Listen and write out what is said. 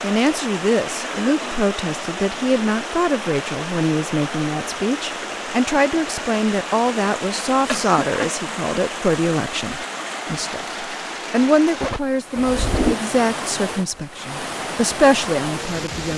In answer to this, Luke protested that he had not thought of Rachel when he was making that speech, and tried to explain that all that was soft solder, as he called it, for the election and stuff, and one that requires the most exact circumspection, especially on the part of the young